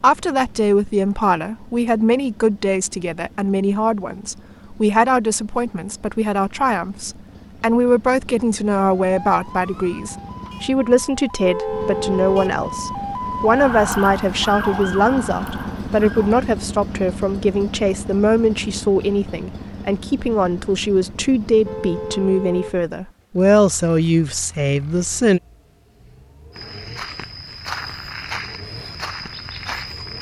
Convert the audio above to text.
After that day with the impala, we had many good days together and many hard ones. We had our disappointments, but we had our triumphs, and we were both getting to know our way about by degrees. She would listen to Ted, but to no one else. One of us might have shouted his lungs out, but it would not have stopped her from giving chase the moment she saw anything, and keeping on till she was too dead beat to move any further. Well, so you've saved the sin.